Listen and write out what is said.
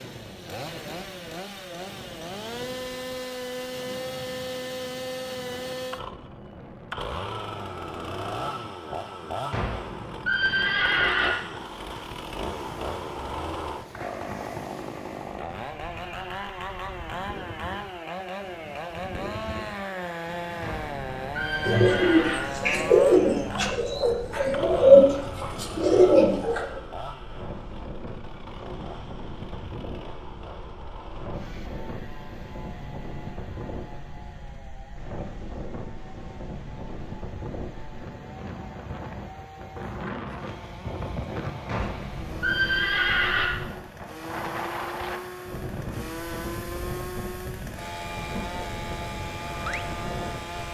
(no speech)